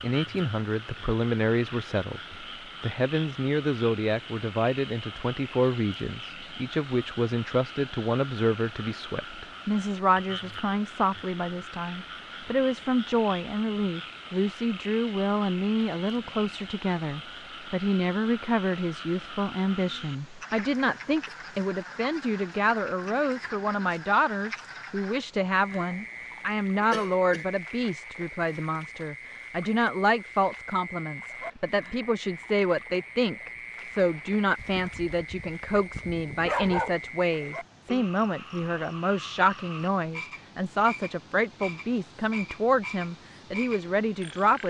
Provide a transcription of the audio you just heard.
In 1800, the preliminaries were settled. The heavens near the zodiac were divided into 24 regions, each of which was entrusted to one observer to be swept. Mrs. Rogers was crying softly by this time, but it was from joy and relief. Lucy drew Will and me a little closer together, but he never recovered his youthful ambition. I did not think it would offend you to gather a rose for one of my daughters who wished to have one. I am not a lord, but a beast, replied the monster. I do not like false compliments, but that people should say what they think. So do not fancy that you can coax me by any such ways. Same moment he heard a most shocking noise, and saw such a frightful beast coming towards him that he was ready to drop with